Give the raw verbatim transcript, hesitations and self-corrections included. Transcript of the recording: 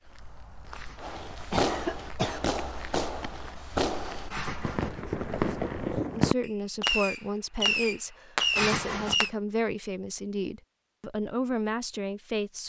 Certain to support one's pen is, unless it has become very famous indeed. An overmastering faith